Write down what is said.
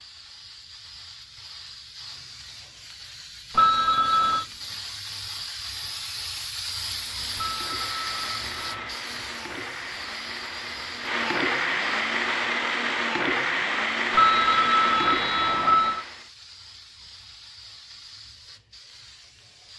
(no speech)